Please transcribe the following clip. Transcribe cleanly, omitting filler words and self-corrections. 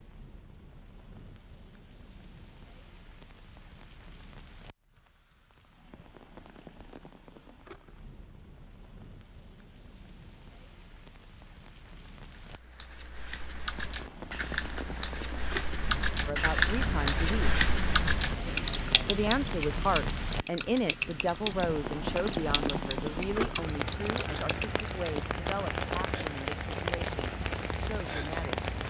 About 3 times a week. For the answer was heart, and in it the devil rose and showed the onlooker the really only true and artistic way to develop action in this situation, so dramatic.